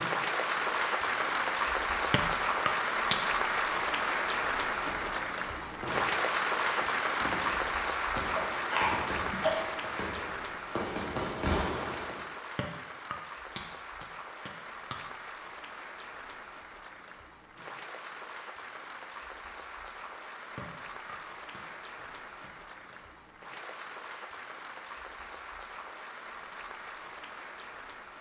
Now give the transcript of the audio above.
(no speech)